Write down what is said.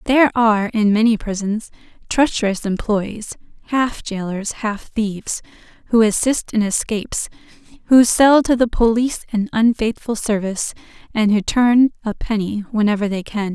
There are, in many prisons, treacherous employees, half jailers, half thieves, who assist in escapes, who sell to the police an unfaithful service, and who turn a penny whenever they can.